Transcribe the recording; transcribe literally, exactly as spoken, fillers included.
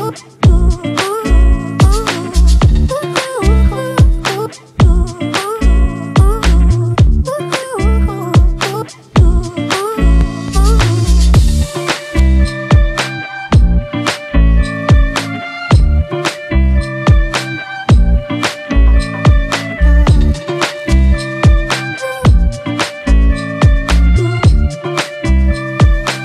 (no speech)